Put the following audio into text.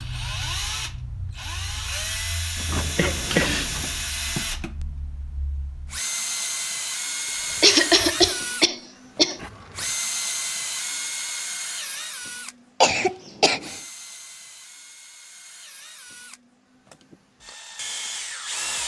(no speech)